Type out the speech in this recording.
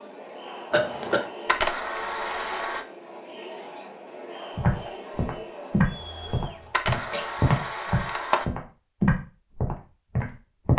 (no speech)